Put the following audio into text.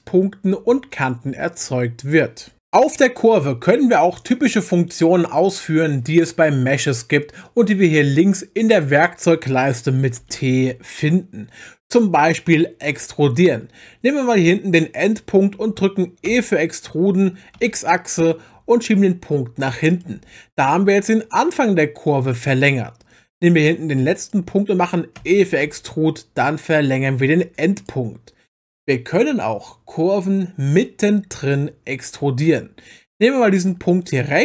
Punkten und Kanten erzeugt wird. Auf der Kurve können wir auch typische Funktionen ausführen, die es bei Meshes gibt und die wir hier links in der Werkzeugleiste mit T finden. Zum Beispiel extrudieren. Nehmen wir mal hier hinten den Endpunkt und drücken E für Extruden, X-Achse und schieben den Punkt nach hinten. Da haben wir jetzt den Anfang der Kurve verlängert. Nehmen wir hier hinten den letzten Punkt und machen E für Extrud, dann verlängern wir den Endpunkt. Wir können auch Kurven mittendrin extrudieren. Nehmen wir mal diesen Punkt hier rechts.